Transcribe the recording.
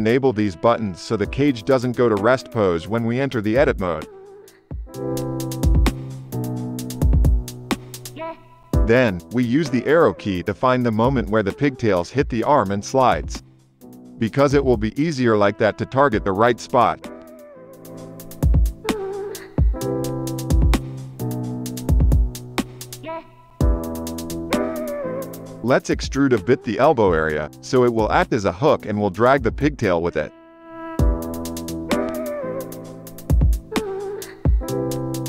Enable these buttons so the cage doesn't go to rest pose when we enter the edit mode. Then, we use the arrow key to find the moment where the pigtails hit the arm and slides, because it will be easier like that to target the right spot. Let's extrude a bit the elbow area, so it will act as a hook and will drag the pigtail with it.